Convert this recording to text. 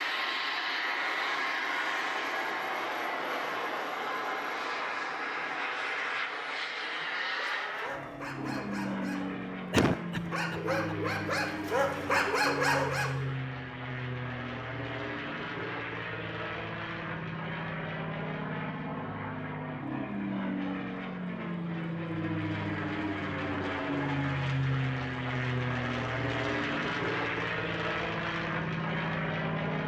(no speech)